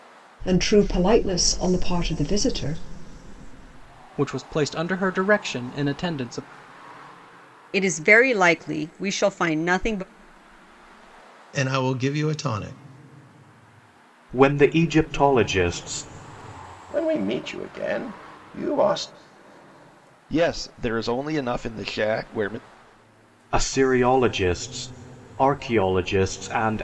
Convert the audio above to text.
and true politeness on the part of the visitor, which was placed under her direction in attendance. It is very likely we shall find nothing but... And I will give you a tonic. When the Egyptologists... When we meet you again, you must... Yes, there is only enough in the shack where... Assyriologists, archaeologists, and